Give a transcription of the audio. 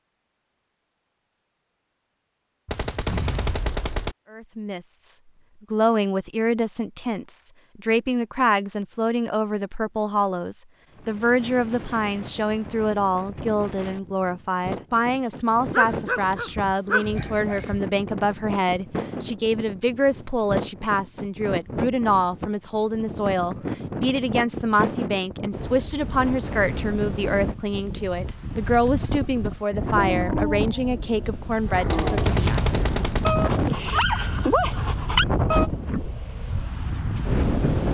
Earth mists, glowing with iridescent tints, draping the crags and floating over the purple hollows, the verdure of the pines showing through it all, gilded and glorified. Spying a small sassafras shrub leaning toward her from the bank above her head, she gave it a vigorous pull as she passed and drew it, root and all, from its hold in the soil, beat it against the mossy bank, and swished it upon her skirt to remove the earth clinging to it. The girl was stooping before the fire, arranging a cake of cornbread to cook in the afternoon.